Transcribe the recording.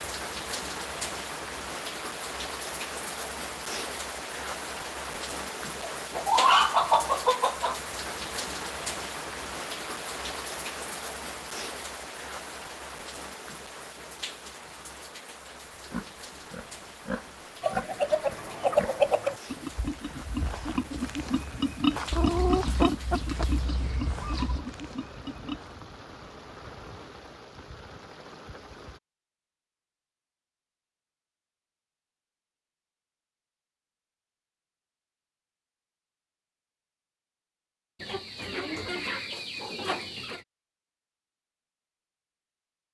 (no speech)